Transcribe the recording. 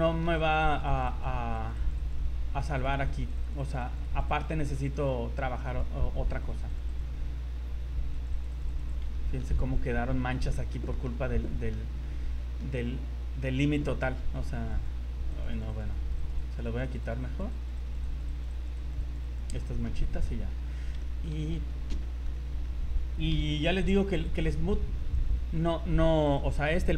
No me va a salvar aquí. O sea, aparte necesito trabajar otra cosa. Fíjense cómo quedaron manchas aquí por culpa del límite total. O sea, bueno, se lo voy a quitar mejor. Estas manchitas y ya. Y ya les digo que el smooth no, o sea,